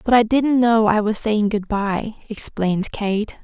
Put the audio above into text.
But I didn't know I was saying goodbye, explained Kate.